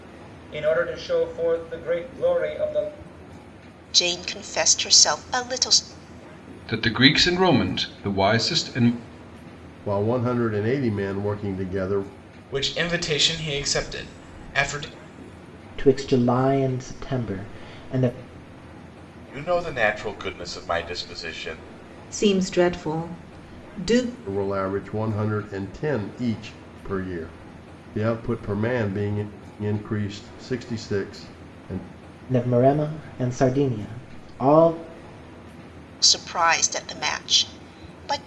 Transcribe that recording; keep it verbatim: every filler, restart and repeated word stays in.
in order to show forth the great glory of the... Jane confessed herself a little... that the Greeks and Romans, the wisest and... while one hundred eighty men working together... which invitation he accepted, after... twixt July and September, and the... You know the natural goodness of my disposition. Seems dreadful. Do... will average one hundred ten each per year. The output per man being in increased sixty-six, and... of Maremma and Sardinia, all... surprised at the match, but